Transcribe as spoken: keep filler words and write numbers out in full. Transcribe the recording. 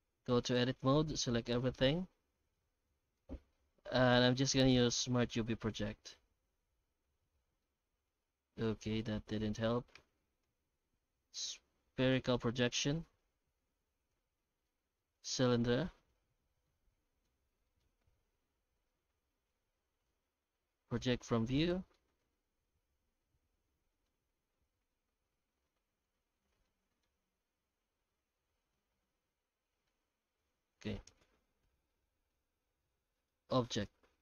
Go to edit mode, select everything, and I'm just gonna use Smart U V Project. Okay, that didn't help. Spherical projection, cylinder, project from view, okay, object,